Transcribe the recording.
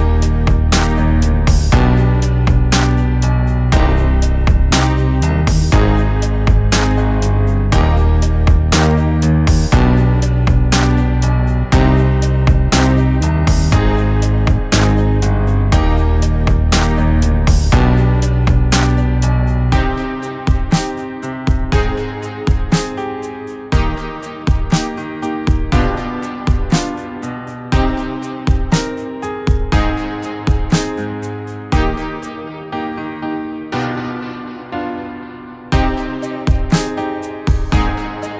(no speech)